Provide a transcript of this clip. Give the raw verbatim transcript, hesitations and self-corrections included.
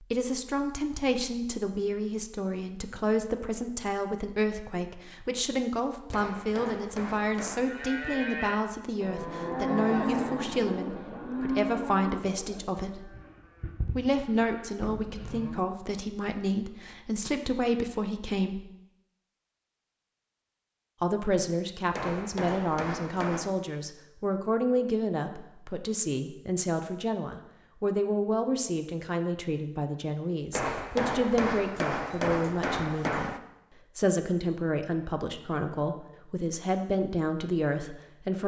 It is a strong temptation to the weary historian to close the present tale with an earthquake, which should engulf Plumfield and its environs so deeply in the bowels of the earth that no youthful Schliemann could ever find a vestige of it. We left notes and all we could think of that he might need, and slipped away before he came. All the prisoners, captains, men-at-arms, and common soldiers, were accordingly given up, put to sea, and sailed for Genoa, where they were well received and kindly treated by the Genoese, which did them great good, for they were much in need of it, says a contemporary unpublished chronicle, with his head bent down to the earth, and for